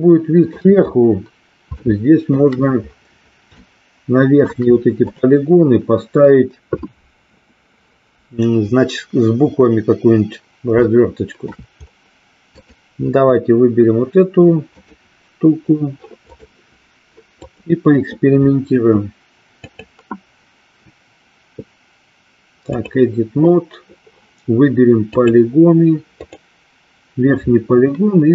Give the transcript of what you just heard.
будет вид сверху. Здесь можно на верхние вот эти полигоны поставить, значит, с буквами какую-нибудь разверточку. Давайте выберем вот эту штуку и поэкспериментируем. Так, Edit Mode. Выберем полигоны, верхний полигон и